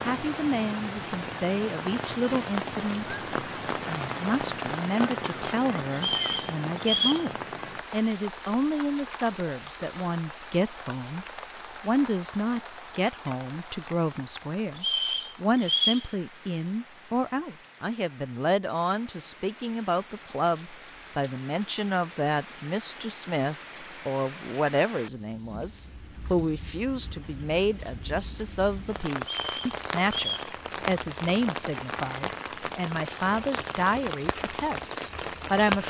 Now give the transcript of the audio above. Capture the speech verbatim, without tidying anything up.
Happy the man who can say of each little incident, "I must remember to tell her when I get home." And it is only in the suburbs that one gets home. One does not get home to Grosvenor Square. One is simply in or out. I have been led on to speaking about the club by the mention of that Mister Smith, or whatever his name was, who refused to be made a justice of the peace. Snatcher, as his name signifies, and my father's diaries attest. But I'm afraid